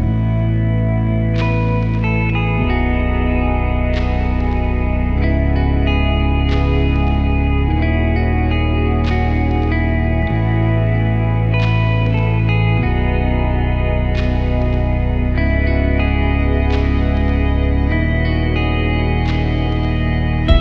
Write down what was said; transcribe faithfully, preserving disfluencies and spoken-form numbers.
(no speech)